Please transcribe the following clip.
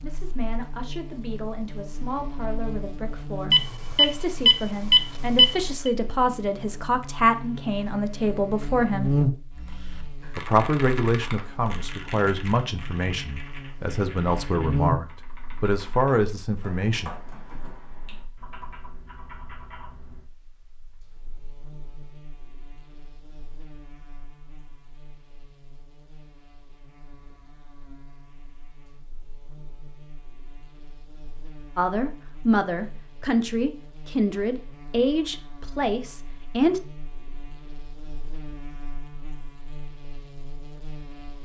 Mrs. Mann ushered the beadle into a small parlor with a brick floor, placed a seat for him, and officiously deposited his cocked hat and cane on the table before him. The proper regulation of commerce requires much information, as has been elsewhere remarked, but as far as this information father, mother, country, kindred, age, place, and